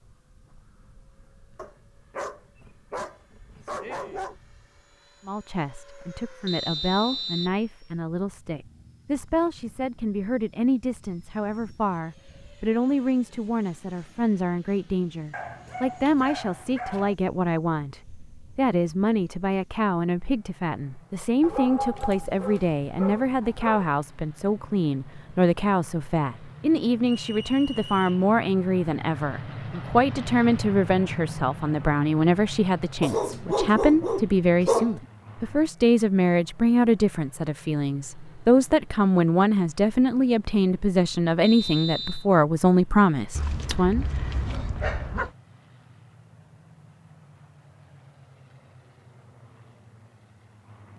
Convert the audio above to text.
Small chest, and took from it a bell, a knife, and a little stick. This bell, she said, can be heard at any distance, however far, but it only rings to warn us that our friends are in great danger. Like them, I shall seek till I get what I want. That is, money to buy a cow and a pig to fatten. The same thing took place every day, and never had the cow-house been so clean, nor the cows so fat. In the evening, she returned to the farm more angry than ever, and quite determined to revenge herself on the brownie whenever she had the chance, which happened to be very soon. The first days of marriage bring out a different set of feelings. Those that come when one has definitely obtained possession of anything that before was only promise. It's one.